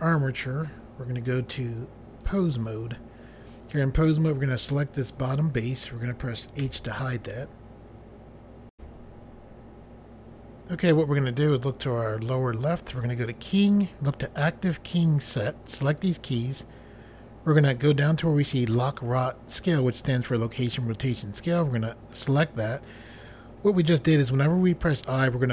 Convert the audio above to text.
armature, we're going to go to pose mode. Here in pose mode, we're going to select this bottom base. We're going to press H to hide that. Okay, what we're going to do is look to our lower left. We're going to go to keying, look to active keying set, select these keys. We're going to go down to where we see lock rot scale, which stands for location rotation scale. We're going to select that. What we just did is whenever we press I, we're going to